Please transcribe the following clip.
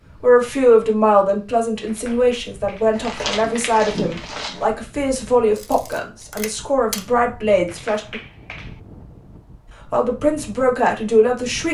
were a few of the mild and pleasant insinuations that went off on every side of him, like a fierce volley of pop-guns, and a score of bright blades flashed, while the prince broke out into another shriek